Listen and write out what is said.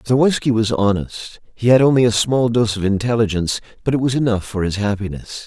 Zawoyski was honest. He had only a small dose of intelligence, but it was enough for his happiness.